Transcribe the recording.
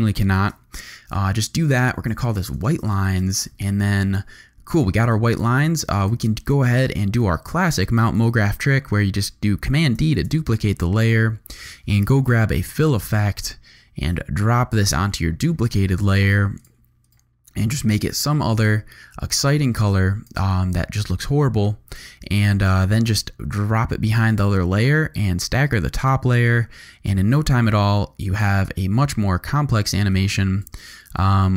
cannot. Just do that. We're going to call this white lines, and then cool, we got our white lines. We can go ahead and do our classic mount MoGraph trick where you just do Command D to duplicate the layer and go grab a fill effect and drop this onto your duplicated layer and just make it some other exciting color that just looks horrible, and then just drop it behind the other layer and stagger the top layer, and in no time at all you have a much more complex animation.